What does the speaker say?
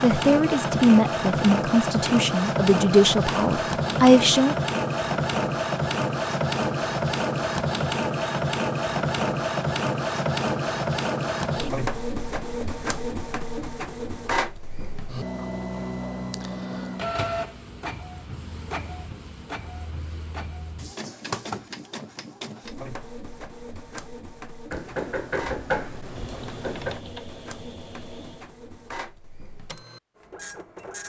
The third is to be met with in the constitution of the judicial power. I have shown